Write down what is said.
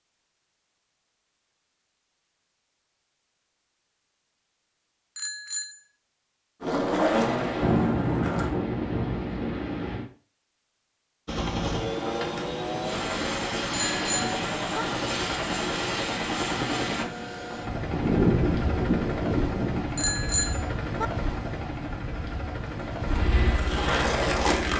(no speech)